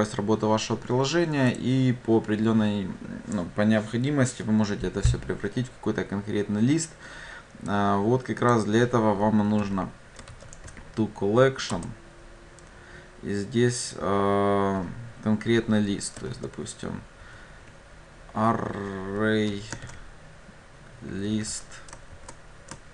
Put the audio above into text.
работу вашего приложения, и по определенной, по необходимости вы можете это все превратить в какой-то конкретный лист. Вот как раз для этого вам нужно to collection, и здесь конкретный лист, то есть допустим array list